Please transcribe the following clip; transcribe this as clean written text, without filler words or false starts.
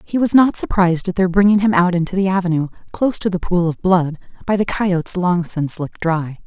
He was not surprised at their bringing him out into the avenue, close to the pool of blood, by the coyotes long since licked dry.